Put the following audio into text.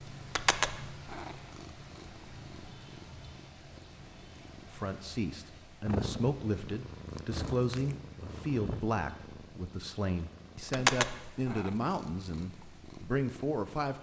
Front ceased, and the smoke lifted, disclosing a field black with the slain. He sent up into the mountains and bring 4 or 5